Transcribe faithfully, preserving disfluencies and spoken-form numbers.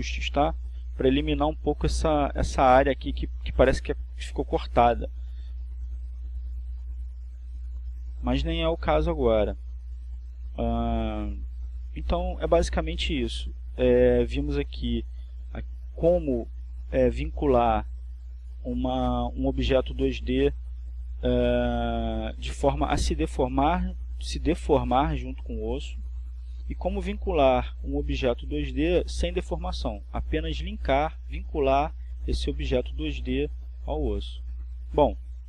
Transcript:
ajustes, tá? Para eliminar um pouco essa, essa área aqui que, que parece que ficou cortada. Mas nem é o caso agora. Ah, então é basicamente isso. É, vimos aqui a, como é, vincular uma, um objeto dois D é, de forma a se deformar, se deformar junto com o osso, e como vincular um objeto dois D sem deformação, apenas linkar, vincular esse objeto dois D ao osso. Bom,